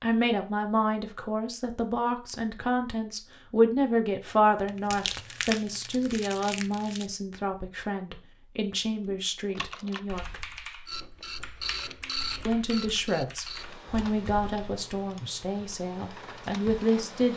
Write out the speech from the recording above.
I made up my mind, of course, that the box and contents would never get farther north than the studio of my misanthropic friend in Chambers Street, New York. Went into shreds when we got up a storm staysail, and with this did